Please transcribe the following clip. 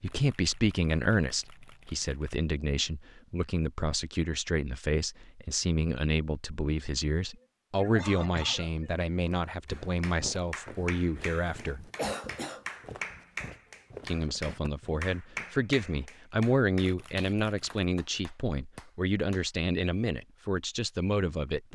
"You can't be speaking in earnest," he said with indignation, looking the prosecutor straight in the face and seeming unable to believe his ears. "I'll reveal my shame that I may not have to blame myself or you hereafter." Kicking himself on the forehead. "Forgive me, I'm worrying you and am not explaining the chief point, where you'd understand in a minute, for it's just the motive of it